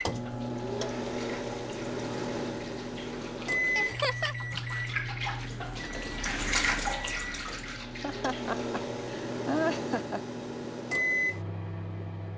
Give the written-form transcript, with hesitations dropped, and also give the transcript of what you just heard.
(no speech)